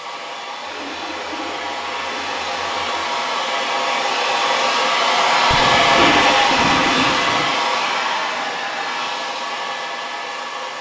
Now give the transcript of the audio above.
(no speech)